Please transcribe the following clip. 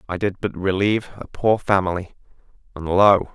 I did but relieve a poor family, and lo!